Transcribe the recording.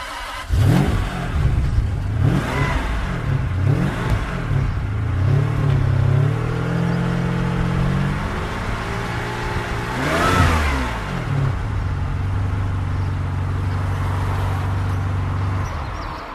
(no speech)